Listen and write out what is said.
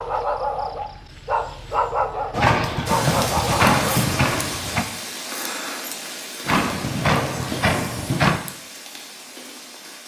(no speech)